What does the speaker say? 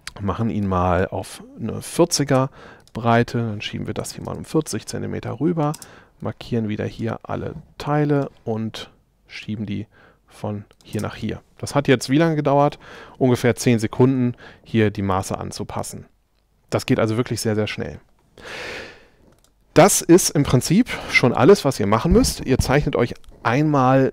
machen ihn mal auf eine 40er Breite, dann schieben wir das hier mal um 40 cm rüber, markieren wieder hier alle Teile und schieben die von hier nach hier. Das hat jetzt wie lange gedauert? Ungefähr 10 Sekunden, hier die Maße anzupassen. Das geht also wirklich sehr, sehr schnell. Das ist im Prinzip schon alles, was ihr machen müsst. Ihr zeichnet euch einmal